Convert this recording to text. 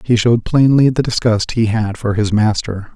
He showed plainly the disgust he had for his master.